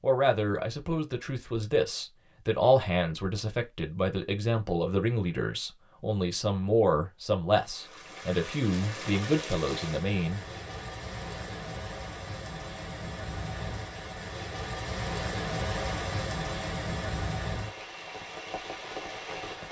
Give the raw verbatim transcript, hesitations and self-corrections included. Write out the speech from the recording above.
Or rather, I suppose the truth was this, that all hands were disaffected by the example of the ringleaders, only some more, some less, and a few, being good fellows in the main.